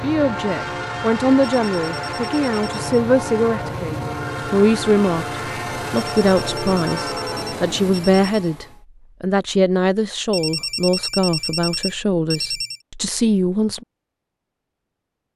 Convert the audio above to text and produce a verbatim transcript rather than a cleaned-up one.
The object went on the jungle, picking out a silver cigarette case. Maurice remarked, not without surprise, that she was bareheaded, and that she had neither shawl nor scarf about her shoulders. To see you once more.